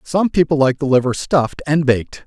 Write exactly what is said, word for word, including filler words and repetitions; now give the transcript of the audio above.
Some people like the liver stuffed and baked.